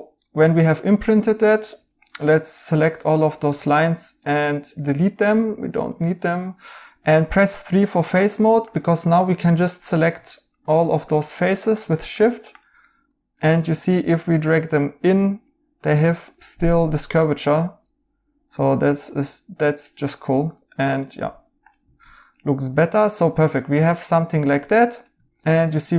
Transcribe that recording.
when we have imprinted that, let's select all of those lines and delete them. We don't need them. And press 3 for face mode, because now we can just select all of those faces with Shift. And you see, if we drag them in, they have still this curvature. So that's just cool. And yeah, looks better. So perfect. We have something like that. And you see